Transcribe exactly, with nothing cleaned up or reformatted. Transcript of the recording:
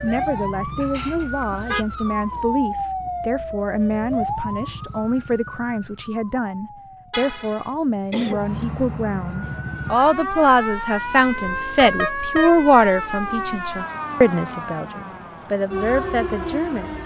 Nevertheless, there was no law against a man's belief. Therefore a man was punished only for the crimes which he had done. Therefore all men were on equal grounds. All the plazas have fountains fed with pure water from Pichincha, goodness of Belgium. But observe that the Germans